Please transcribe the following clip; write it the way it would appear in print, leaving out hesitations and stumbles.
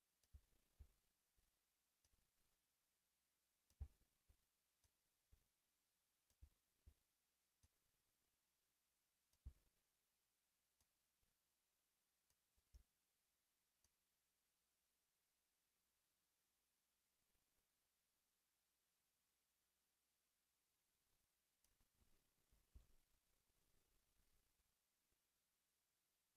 (no speech)